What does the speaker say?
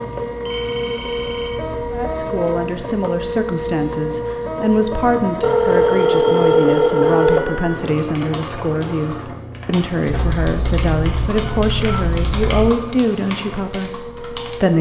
At school under similar circumstances, and was pardoned for egregious noisiness and romping propensities under the score of youth. "Couldn't hurry for her," said Dolly. "But of course you'll hurry. You always do, don't you, Papa?"